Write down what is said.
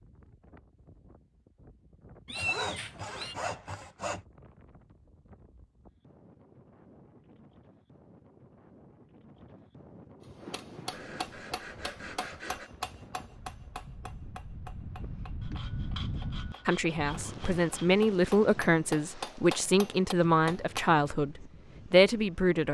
Country House presents many little occurrences which sink into the mind of childhood, there to be brooded over.